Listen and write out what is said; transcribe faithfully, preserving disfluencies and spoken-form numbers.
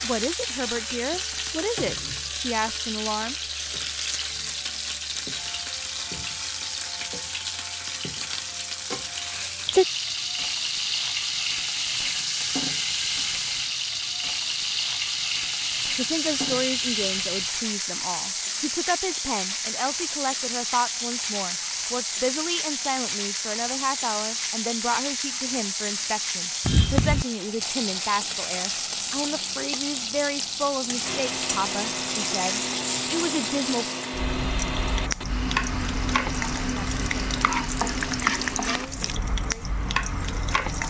What is it, Herbert dear? What is it? He asked in alarm. To think of stories and games that would please them all. He took up his pen, and Elsie collected her thoughts once more, worked busily and silently for another half hour, and then brought her sheet to him for inspection, presenting it with a timid, bashful air. "I am afraid it is very full of mistakes, Papa," she said. It was a dismal...